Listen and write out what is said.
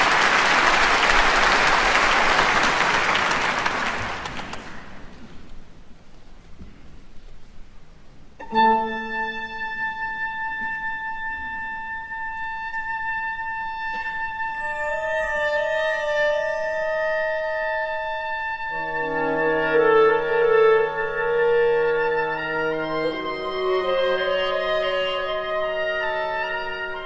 (no speech)